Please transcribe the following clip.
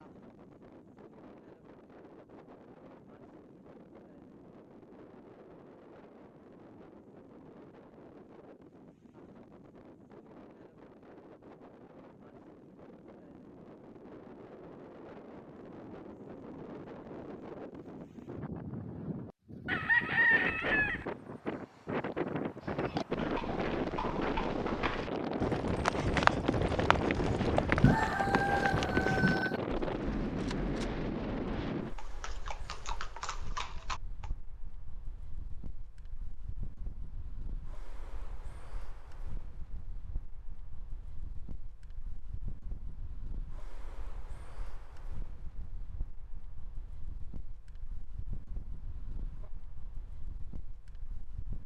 (no speech)